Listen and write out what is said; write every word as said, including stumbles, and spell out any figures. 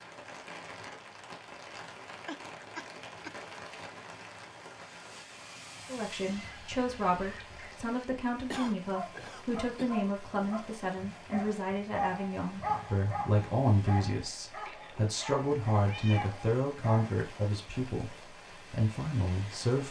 Election chose Robert, son of the Count of Geneva, who took the name of Clement the Seventh and resided at Avignon. Robert, like all enthusiasts, had struggled hard to make a thorough convert of his pupil, and finally so